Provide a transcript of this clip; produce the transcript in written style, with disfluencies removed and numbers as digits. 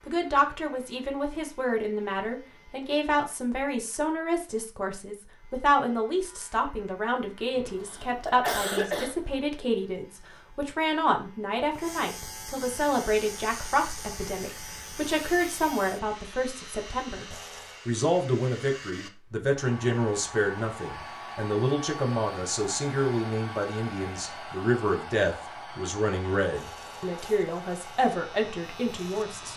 The good doctor was even with his word in the matter, and gave out some very sonorous discourses, without in the least stopping the round of gaieties kept up by these dissipated katydids, which ran on, night after night, till the celebrated Jack Frost epidemic, which occurred somewhere about the 1st of September. Resolved to win a victory, the veteran generals spared nothing, and the little Chickamauga, so singularly named by the Indians the River of Death, was running red. Material has ever entered into your system.